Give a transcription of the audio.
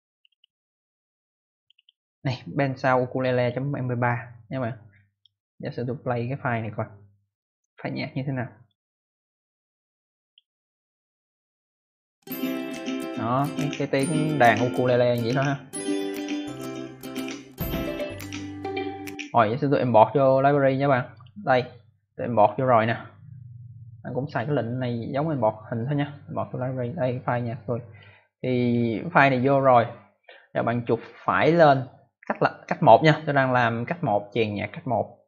Này, bên sau ukulele.mp3 nha bạn. Giả sử tôi play cái file này coi file nhạc như thế nào. Đó, cái tiếng đàn ukulele vậy thôi ha. Rồi giả sử tôi import vô library nha bạn. Đây, tôi import vô rồi nè. Bạn cũng xài cái lệnh này giống import hình thôi nha. Import vô library, đây cái file nhạc tôi. Thì file này vô rồi. Giờ bạn chuột phải lên cách 1 nha. Tôi đang làm cách 1, chèn nhạc cách 1.